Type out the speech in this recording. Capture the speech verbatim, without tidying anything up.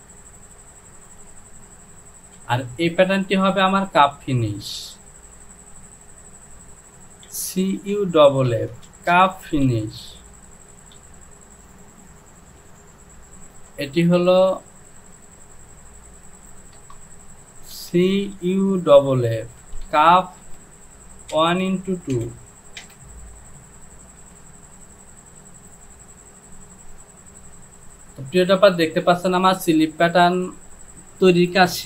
আর এই প্যাটার্নটি হবে আমার cup finish, C U double F, cup finish. এটি হলো C U double F, cup one into two. প্রিয় টপার দেখতে পাচ্ছেন আমার স্লিপ প্যাটার্ন তৈরির কাজ